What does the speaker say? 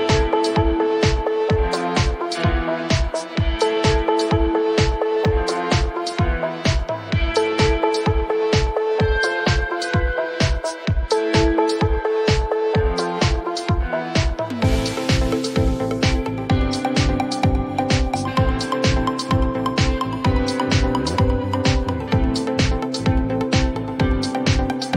(no speech)